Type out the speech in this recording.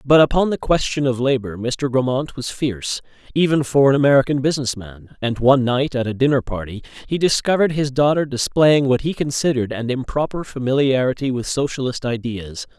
But upon the question of labor, Mr. Grammont was fierce, even for an American businessman, and one night at a dinner party, he discovered his daughter displaying what he considered an improper familiarity with socialist ideas.